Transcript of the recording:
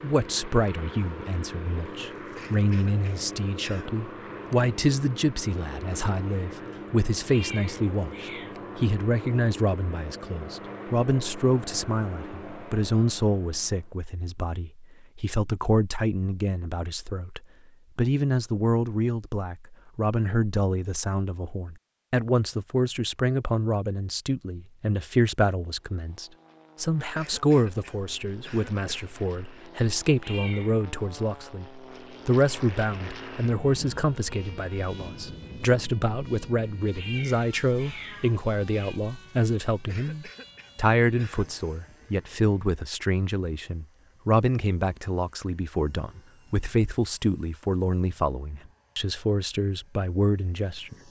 "What sprite are you?" answered Much, reining in his steed sharply. "Why, 'tis the gipsy lad, as I live, with his face nicely washed." He had recognized Robin by his clothes. Robin strove to smile at him, but his own soul was sick within his body. He felt the cord tighten again about his throat. But even as the world reeled black, Robin heard dully the sound of a horn. At once the foresters sprang upon Robin and Stutely, and a fierce battle was commenced. Some 50 of the foresters, with Master Ford, had escaped along the road towards Locksley. The rest were bound, and their horses confiscated by the outlaws. "Dressed about with red ribbons, I trow?" inquired the outlaw, as if helping him. Tired and footsore, yet filled with a strange elation, Robin came back to Locksley before dawn, with faithful Stutely forlornly following him. His foresters by word and gesture